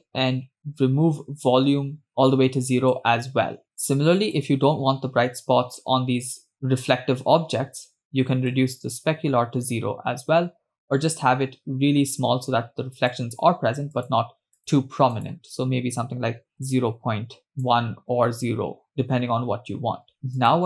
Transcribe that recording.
and remove volume all the way to 0 as well. Similarly, if you don't want the bright spots on these reflective objects, you can reduce the specular to 0 as well, or just have it really small so that the reflections are present but not too prominent. So maybe something like 0.1 or 0, depending on what you want. Now